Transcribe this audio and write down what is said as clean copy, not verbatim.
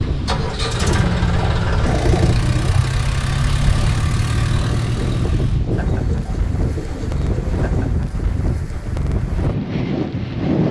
(no speech)